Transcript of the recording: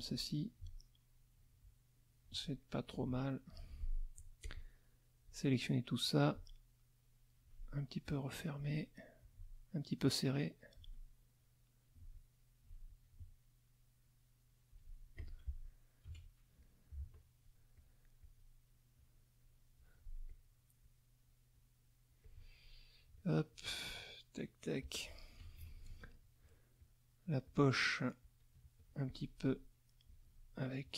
ceci, c'est pas trop mal. Sélectionner tout ça, un petit peu refermé, un petit peu serré. Hop, tac tac. La poche un petit peu avec